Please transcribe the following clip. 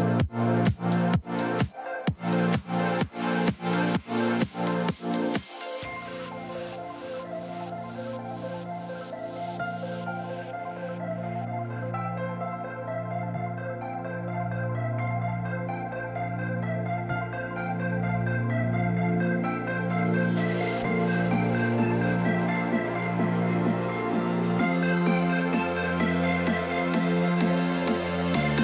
(no speech)